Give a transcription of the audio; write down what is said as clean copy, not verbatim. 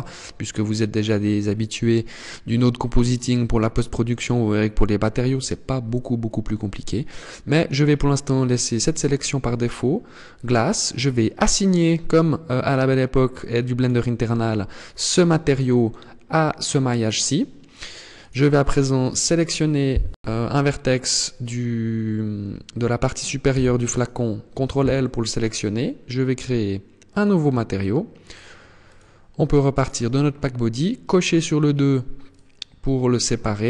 puisque vous êtes déjà des habitués du Node Compositing pour la post-production, vous verrez que pour les matériaux, c'est pas beaucoup plus compliqué. Mais je vais pour l'instant laisser cette sélection par défaut, glace. Je vais assigner, comme à la belle époque du Blender internal, ce matériau à ce maillage-ci. Je vais à présent sélectionner un vertex de la partie supérieure du flacon, CTRL L pour le sélectionner. Je vais créer un nouveau matériau. On peut repartir de notre pack body, cocher sur le 2 pour le séparer.